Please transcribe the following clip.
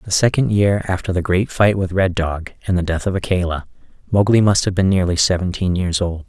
The second year after the great fight with Red Dog and the death of Akela, Mowgli must have been nearly 17 years old.